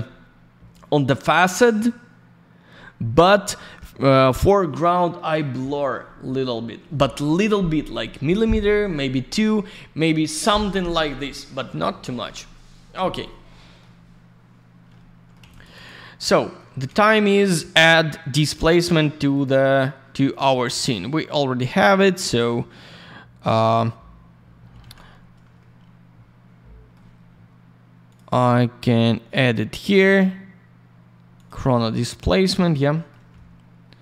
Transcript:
facade, but foreground I blur little bit, like millimeter, maybe 2, maybe something like this, but not too much. Okay. So the time is add displacement to our scene. We already have it, so I can add it here. Chrono displacement, yeah.